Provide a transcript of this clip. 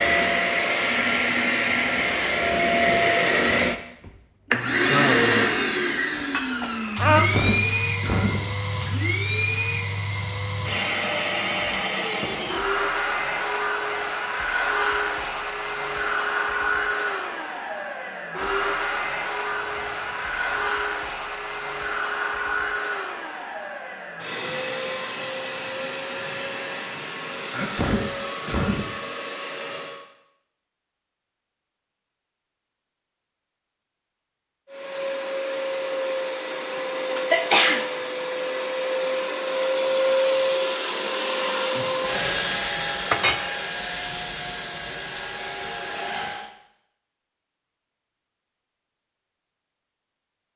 (no speech)